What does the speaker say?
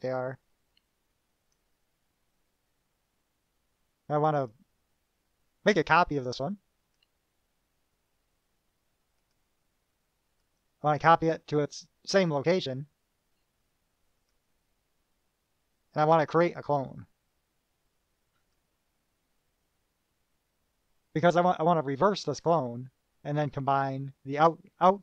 they are. I want to make a copy of this one. I want to copy it to its same location. And I want to create a clone. Because I want to reverse this clone and then combine the out